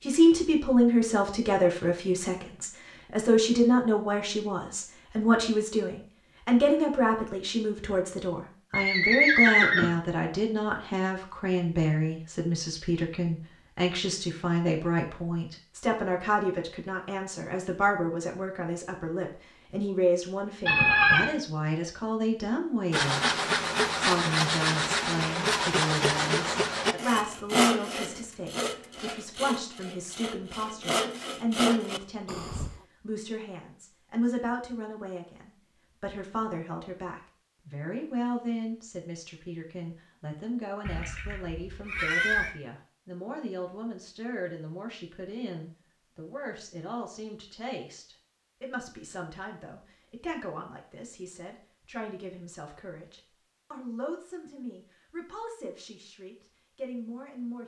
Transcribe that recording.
She seemed to be pulling herself together for a few seconds, as though she did not know where she was and what she was doing, and getting up rapidly, she moved towards the door. "I am very glad now that I did not have cranberry," said Mrs. Peterkin, anxious to find a bright point. Stepan Arkadyevitch could not answer, as the barber was at work on his upper lip, and he raised one finger. "That is why it is called a dumbwaiter," Solomon John explained to the old. At last the little girl kissed his face, which was flushed from his stooping posture, and beaming with tenderness, loosed her hands, and was about to run away again. But her father held her back. "Very well, then," said Mr. Peterkin, "let them go and ask the lady from Philadelphia." The more the old woman stirred and the more she put in, the worse it all seemed to taste. "It must be some time, though. It can't go on like this," he said, trying to give himself courage. "Are loathsome to me, repulsive," she shrieked, getting more and more